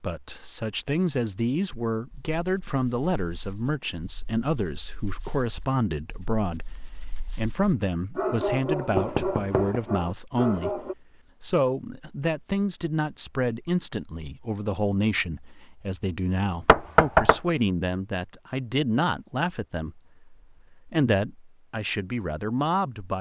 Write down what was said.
But such things as these were gathered from the letters of merchants and others who corresponded abroad, and from them was handed about by word of mouth only, so that things did not spread instantly over the whole nation, as they do now, persuading them that I did not laugh at them, and that I should be rather mobbed by